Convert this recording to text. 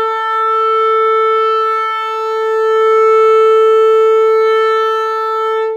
(no speech)